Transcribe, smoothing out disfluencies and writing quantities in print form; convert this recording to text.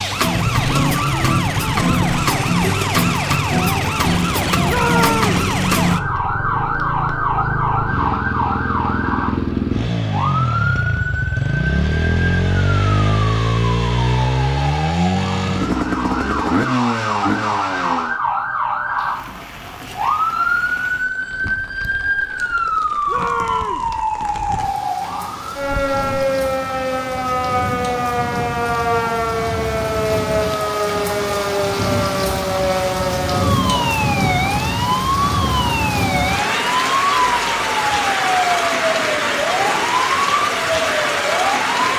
(no speech)